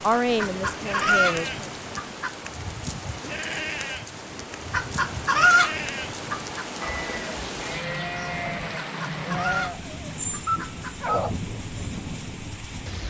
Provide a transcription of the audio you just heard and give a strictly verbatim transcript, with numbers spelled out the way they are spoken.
Our aim in this campaign is